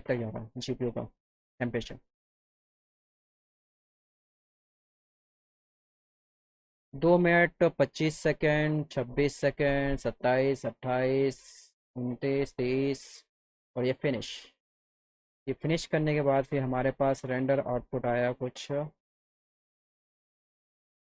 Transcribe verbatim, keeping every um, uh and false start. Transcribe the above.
तक जा रहा है सीपीयू का टेम्परेचर। दो मिनट पच्चीस सेकेंड, छब्बीस सेकेंड, सत्ताईस, अट्ठाईस, उनतीस, तेईस और ये फिनिश। ये फिनिश करने के बाद फिर हमारे पास रेंडर आउटपुट आया कुछ